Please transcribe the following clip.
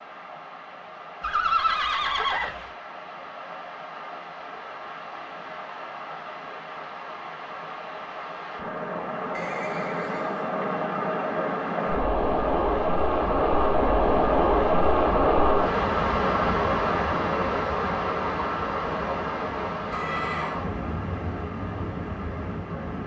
(no speech)